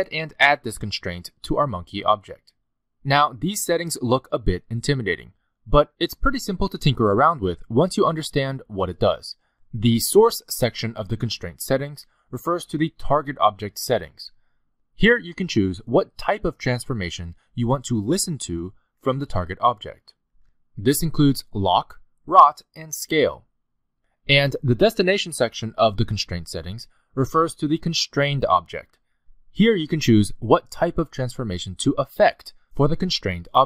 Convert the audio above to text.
and add this constraint to our monkey object. Now, these settings look a bit intimidating, but it's pretty simple to tinker around with once you understand what it does. The source section of the constraint settings refers to the target object settings. Here you can choose what type of transformation you want to listen to from the target object. This includes lock, rot, and scale. And the destination section of the constraint settings refers to the constrained object. Here you can choose what type of transformation to affect for the constrained object.